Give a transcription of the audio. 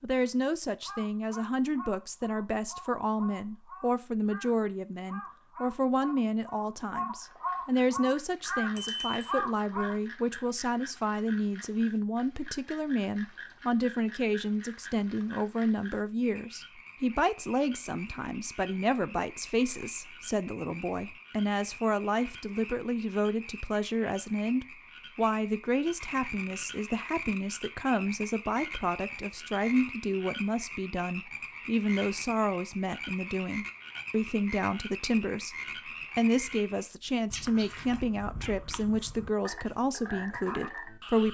There is no such thing as 100 books that are best for all men, or for the majority of men, or for one man at all times. And there is no such thing as a 5-foot library which will satisfy the needs of even one particular man on different occasions extending over a number of years. "He bites legs sometimes, but he never bites faces," said the little boy. "And as for a life deliberately devoted to pleasure as an end, why, the greatest happiness is the happiness that comes as a by-product of striving to do what must be done, even though sorrow is met in the doing, everything down to the timbers." And this gave us the chance to make camping out trips in which the girls could also be included, for we